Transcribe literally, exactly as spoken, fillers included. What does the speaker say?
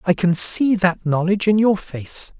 I can see that knowledge in your face.